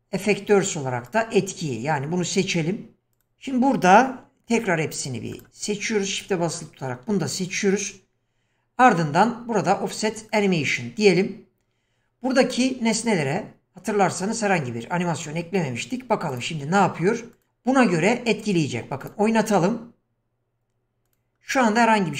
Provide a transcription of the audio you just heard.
Effectors olarak da etkiyi. Yani bunu seçelim. Şimdi burada tekrar hepsini bir seçiyoruz. Shift'e basılı tutarak bunu da seçiyoruz. Ardından burada Offset Animation diyelim. Buradaki nesnelere hatırlarsanız herhangi bir animasyon eklememiştik. Bakalım şimdi ne yapıyor? Buna göre etkileyecek. Bakın oynatalım. Şu anda herhangi bir